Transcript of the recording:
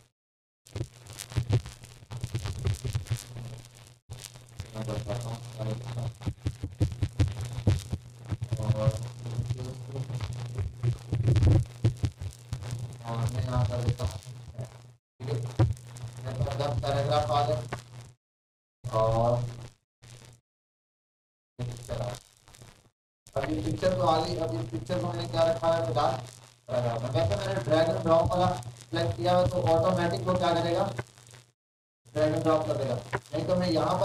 Paragraph आ गया और अब ये पिक्चर तो आ गई। अब इस पिक्चर को मैंने क्या रखा है फिलहाल पैराग्राफ में। वैसे मैंने ड्रैग एंड ड्रॉप वाला सिलेक्ट किया है तो ऑटोमेटिक वो क्या करेगा, ड्रैग एंड ड्रॉप कर देगा। नहीं तो मैं यहाँ पर